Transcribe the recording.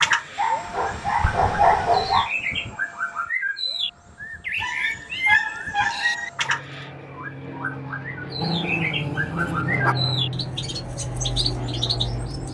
(no speech)